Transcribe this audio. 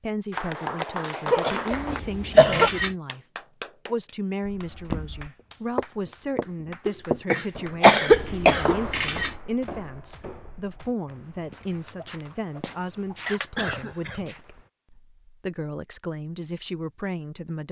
Pansy presently told her that the only thing she wanted in life was to marry Mr. Rosier. Ralph was certain that this was her situation. He knew by instinct, in advance, the form that, in such an event, Osmond's displeasure would take. The girl exclaimed as if she were praying to the Madonna.